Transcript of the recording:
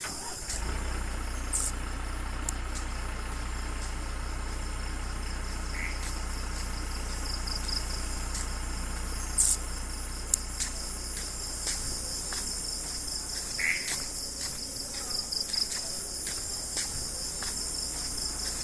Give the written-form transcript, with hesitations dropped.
(no speech)